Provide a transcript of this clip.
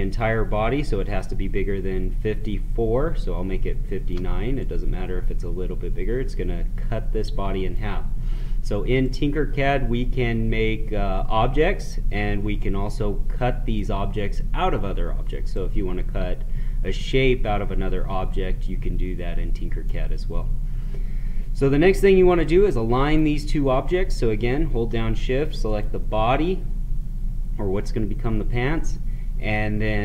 entire body, so it has to be bigger than 54, so I'll make it 59. It doesn't matter if it's a little bit bigger, it's going to cut this body in half. So in Tinkercad we can make objects, and we can also cut these objects out of other objects. So if you want to cut a shape out of another object, you can do that in Tinkercad as well. So the next thing you want to do is align these two objects. So again, hold down Shift, select the body, or what's going to become the pants, and then